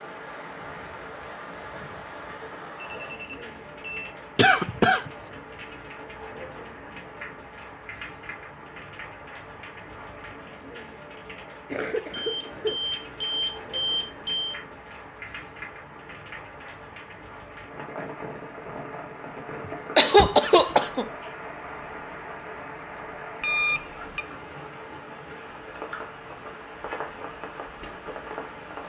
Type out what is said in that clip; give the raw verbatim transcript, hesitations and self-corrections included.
(no speech)